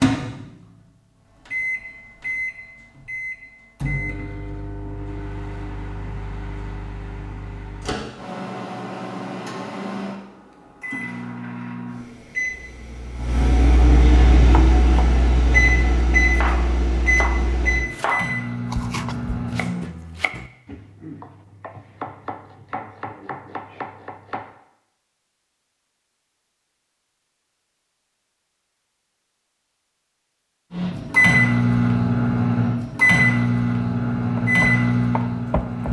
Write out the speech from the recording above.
(no speech)